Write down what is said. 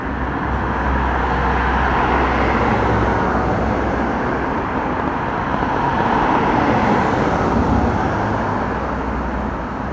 (no speech)